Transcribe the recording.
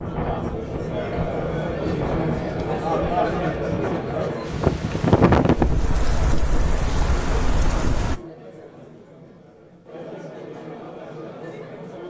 (no speech)